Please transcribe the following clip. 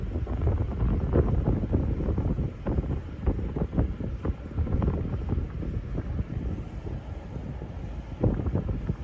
(no speech)